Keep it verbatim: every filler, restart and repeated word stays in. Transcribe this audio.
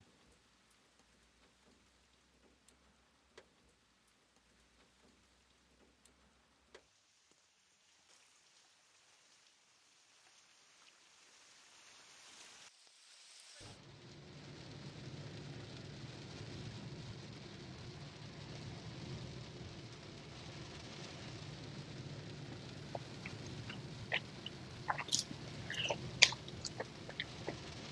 (no speech)